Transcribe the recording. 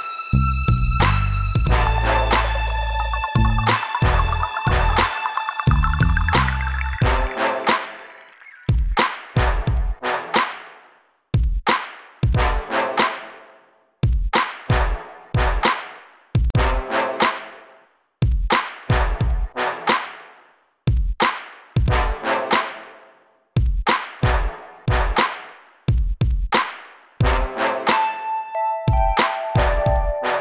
(no speech)